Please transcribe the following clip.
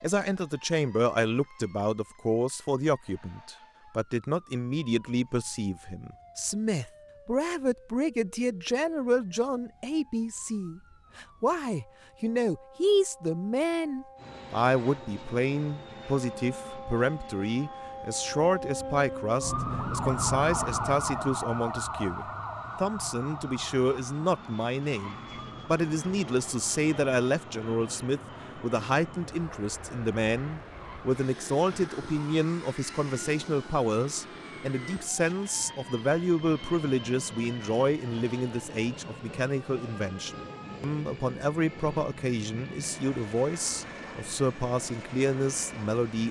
As I entered the chamber, I looked about, of course, for the occupant, but did not immediately perceive him. Smith, Brevet Brigadier General John ABC. Why, you know, he's the man. I would be plain, positive, peremptory, as short as pie crust, as concise as Tacitus or Montesquieu. Thompson, to be sure, is not my name, but it is needless to say that I left General Smith with a heightened interest in the man, with an exalted opinion of his conversational powers, and a deep sense of the valuable privileges we enjoy in living in this age of mechanical invention. Upon every proper occasion issued a voice of surpassing clearness, melody,